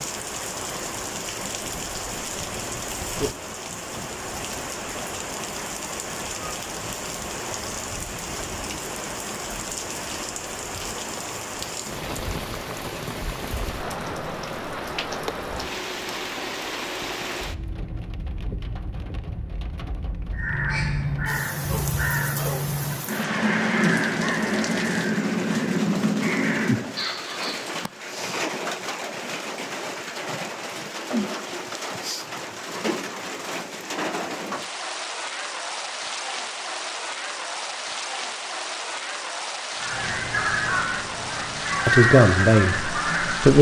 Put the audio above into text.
His gun, Bane.